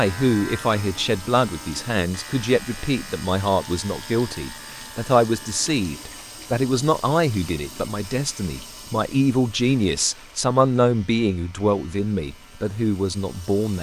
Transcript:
I who, if I had shed blood with these hands, could yet repeat that my heart was not guilty, that I was deceived, that it was not I who did it, but my destiny, my evil genius, some unknown being who dwelt within me, but who was not born there.